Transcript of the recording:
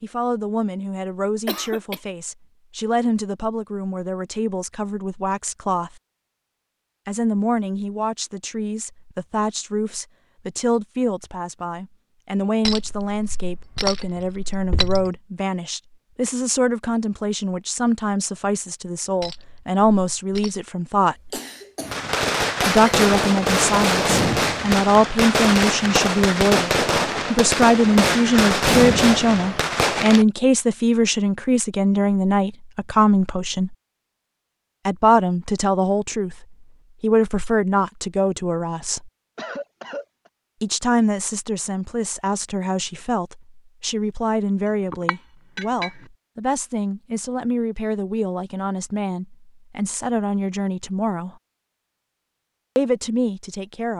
He followed the woman, who had a rosy, cheerful face. She led him to the public room where there were tables covered with waxed cloth. As in the morning, he watched the trees, the thatched roofs, the tilled fields pass by, and the way in which the landscape, broken at every turn of the road, vanished. This is a sort of contemplation which sometimes suffices to the soul, and almost relieves it from thought. The doctor recommended silence, and that all painful emotions should be avoided. He prescribed an infusion of pure cinchona, and in case the fever should increase again during the night, a calming potion. At bottom, to tell the whole truth, he would have preferred not to go to Arras. Each time that Sister Simplice asked her how she felt, she replied invariably, "Well, the best thing is to let me repair the wheel like an honest man, and set out on your journey tomorrow. Leave it to me to take care of."